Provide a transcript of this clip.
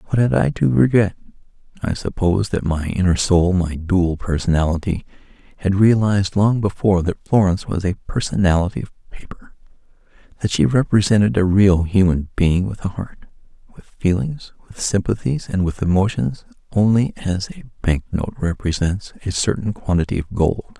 What had I to regret? I suppose that my inner soul, my dual personality, had realized long before that Florence was a personality of paper, that she represented a real human being with a heart, with feelings, with sympathies, and with emotions, only as a banknote represents a certain quantity of gold.